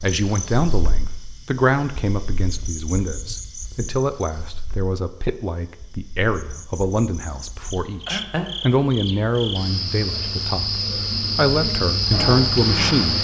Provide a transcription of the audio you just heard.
As you went down the length, the ground came up against these windows, until at last there was a pit-like the area of a London house before each, and only a narrow line of daylight at the top. I left her and turned to a machine